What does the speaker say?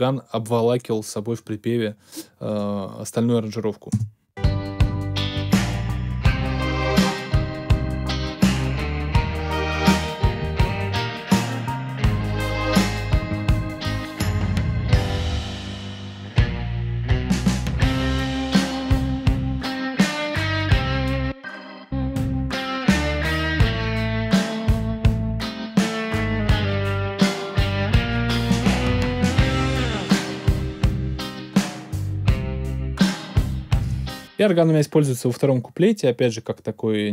орган обволакивал с собой в припеве остальную аранжировку. И орган у меня используется во втором куплете, опять же, как такой